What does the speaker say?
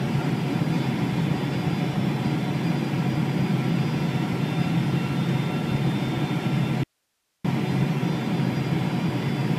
(no speech)